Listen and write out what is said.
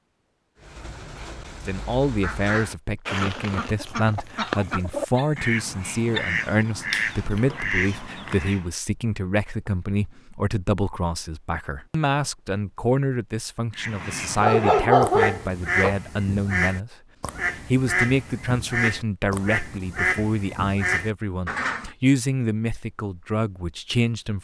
In all the affairs of picture making at this plant had been far too sincere and earnest to permit the belief that he was seeking to wreck the company or to double-cross his backer. Unmasked and cornered at this function of a society terrified by the dread unknown menace, he was to make the transformation directly before the eyes of everyone, using the mythical drug which changed him